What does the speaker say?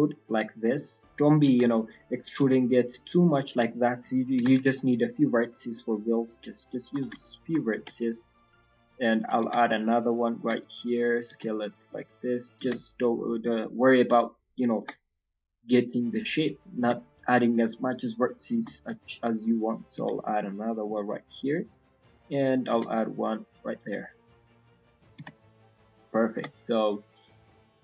like this. Don't be, extruding it too much like that. So you just need a few vertices for builds. Just use a few vertices. And I'll add another one right here, scale it like this. Just don't worry about, getting the shape, not adding as much as vertices as you want. So I'll add another one right here, and I'll add one right there. Perfect. So